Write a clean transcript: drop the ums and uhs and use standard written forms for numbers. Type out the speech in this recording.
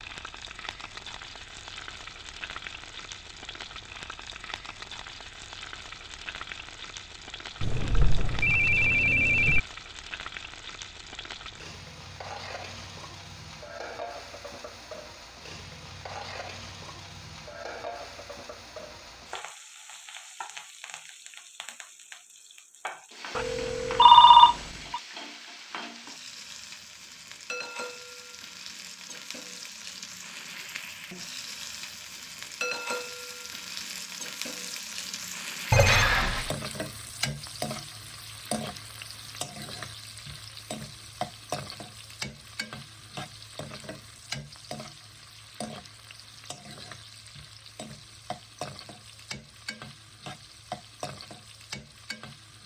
(no speech)